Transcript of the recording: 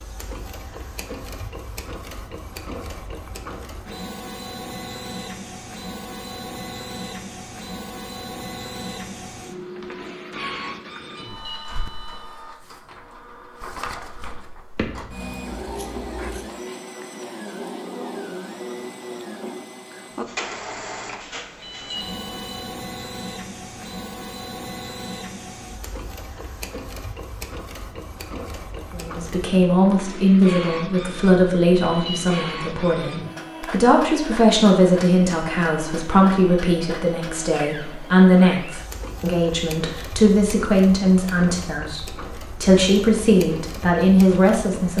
Became almost invisible with the flood of late autumn sunlight that poured in. The doctor's professional visit to Hintock House was promptly repeated the next day, and the next engagement to this acquaintance and to that, till she perceived that in his restlessness